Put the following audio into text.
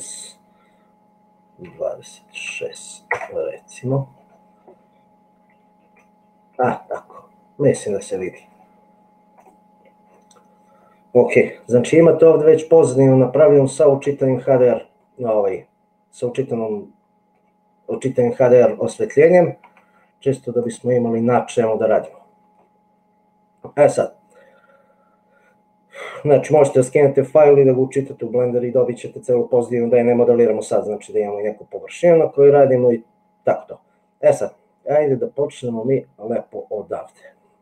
26 recimo. Tako, mislim da se vidi. Ok, znači imate ovdje već pozadinu napravljenu sa učitanim HDR, sa učitanim HDR osvetljenjem, čisto da bismo imali na čemu da radimo. Sad, znači možete da skenete fajl i da ga učitate u Blender i dobit ćete celu pozadinu da je ne modeliramo sad, znači da imamo i neku površinu na kojoj radimo i tako to. Sad, ajde da počnemo mi lepo odavde.